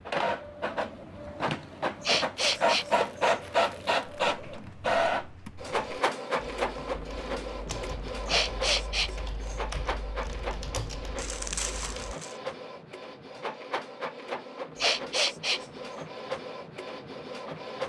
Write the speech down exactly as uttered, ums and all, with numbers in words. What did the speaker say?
(no speech)